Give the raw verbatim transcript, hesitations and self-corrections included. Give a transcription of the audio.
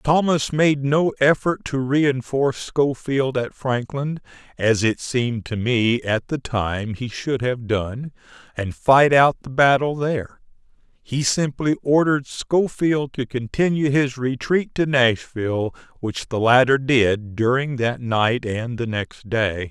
Thomas made no effort to reinforce Schofield at Franklin, as it seemed to me at the time he should have done, and fight out the battle there. He simply ordered Schofield to continue his retreat to Nashville, which the latter did during that night and the next day.